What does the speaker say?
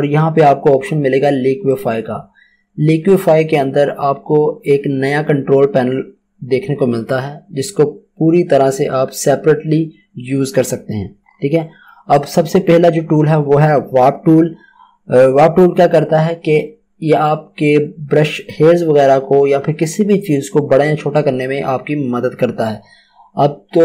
और यहाँ पे आपको ऑप्शन मिलेगा लिक्विफाई का। लिक्विफाई के अंदर आपको एक नया कंट्रोल पैनल देखने को मिलता है जिसको पूरी तरह से आप सेपरेटली यूज कर सकते हैं। ठीक है, अब सबसे पहला जो टूल है वो है वार्प टूल। वार्प टूल क्या करता है कि ये आपके ब्रश हेयर्स वगैरह को या फिर किसी भी चीज को बड़ा या छोटा करने में आपकी मदद करता है। अब तो